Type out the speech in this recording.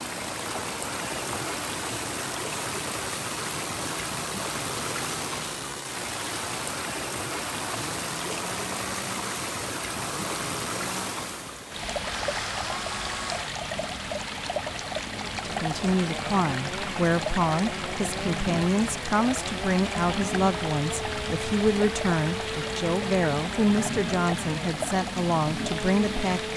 Continue to climb, whereupon his companions promised to bring out his loved ones if he would return with Joe Verrill, whom Mr. Johnson had sent along to bring the package